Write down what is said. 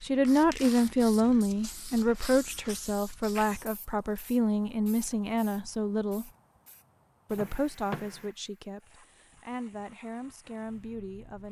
She did not even feel lonely, and reproached herself for lack of proper feeling in missing Anna so little. For the post office which she kept, and that harum-scarum beauty of an